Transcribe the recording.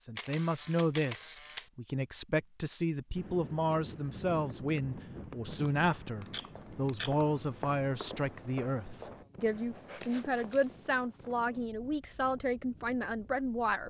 Since they must know this, we can expect to see the people of Mars themselves when, or soon after, those balls of fire strike the Earth. You've had a good sound flogging and a week's solitary confinement on bread and water.